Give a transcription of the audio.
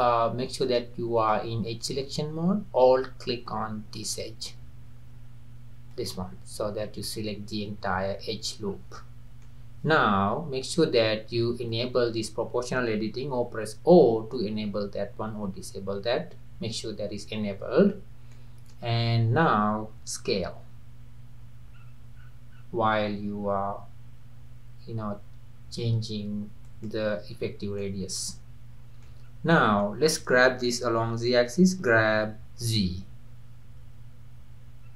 make sure that you are in edge selection mode. Alt click on this edge, this one, so that you select the entire edge loop. Now make sure that you enable this proportional editing, or press O to enable that one or disable that. Make sure that is enabled. And now scale while you are changing the effective radius. Now let's grab this along Z axis, grab Z.